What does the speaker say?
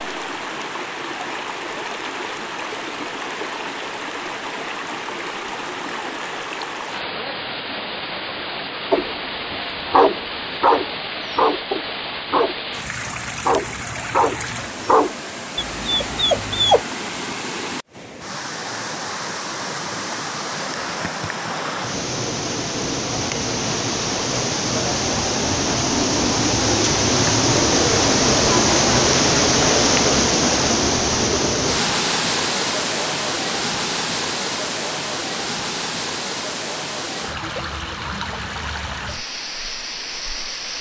(no speech)